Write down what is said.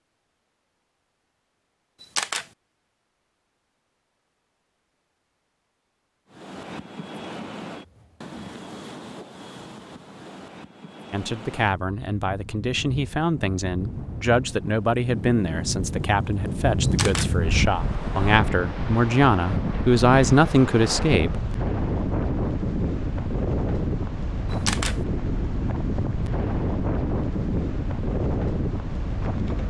Entered the cavern, and by the condition he found things in, judged that nobody had been there since the captain had fetched the goods for his shop. Long after, Morgiana, whose eyes nothing could escape,